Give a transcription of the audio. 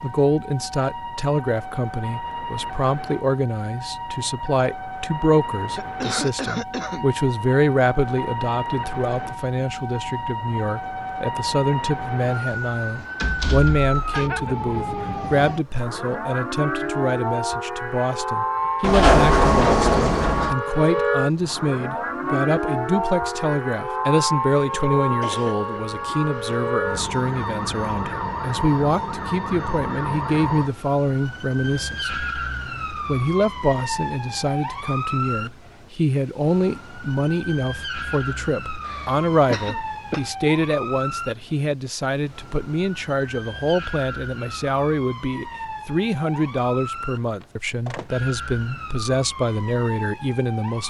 The Gold and Stott Telegraph Company was promptly organized to supply to brokers the system, which was very rapidly adopted throughout the financial district of New York at the southern tip of Manhattan Island. One man came to the booth, grabbed a pencil, and attempted to write a message to Boston. He went back to Boston and, quite undismayed, got up a duplex telegraph. Edison, barely 21 years old, was a keen observer of the stirring events around him. As we walked to keep the appointment, he gave me the following reminiscence. When he left Boston and decided to come to New York, he had only money enough for the trip. On arrival, he stated at once that he had decided to put me in charge of the whole plant and that my salary would be $300 per month. That has been possessed by the narrator even in the most